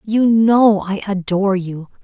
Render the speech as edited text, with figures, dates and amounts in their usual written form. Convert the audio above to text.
You know I adore you.